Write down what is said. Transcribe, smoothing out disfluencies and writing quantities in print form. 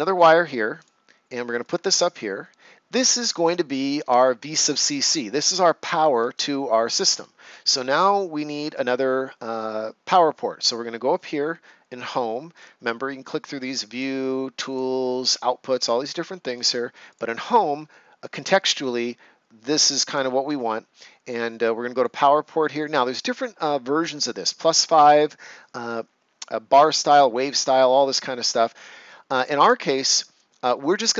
another wire here, and we're going to put this up here. This is going to be our V sub CC. This is our power to our system. So now we need another power port. So we're going to go up here in Home. Remember, you can click through these View, Tools, Outputs, all these different things here. But in Home, contextually, this is kind of what we want. And we're going to go to Power Port here. Now, there's different versions of this. +5, bar style, wave style, all this kind of stuff. In our case, we're just going to